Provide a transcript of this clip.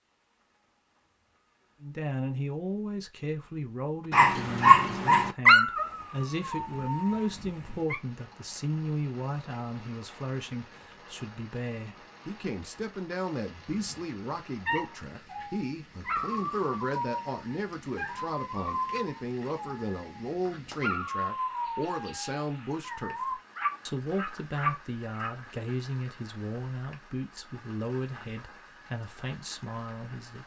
down, and he always carefully rolled it up in his left hand, as if it were most important that the sinewy white arm he was flourishing should be bare. He came stepping down that beastly rocky goat track, he, a clean thoroughbred that ought never to have trod upon anything rougher than a rolled training track or the sound bush turf. So walked about the yard, gazing at his worn-out boots with lowered head and a faint smile on his lips.